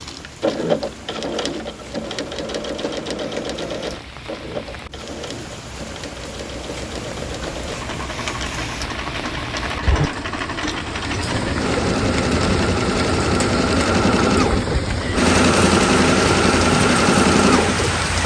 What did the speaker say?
(no speech)